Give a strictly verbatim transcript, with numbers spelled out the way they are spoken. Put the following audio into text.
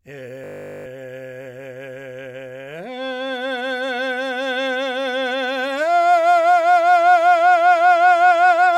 (no speech)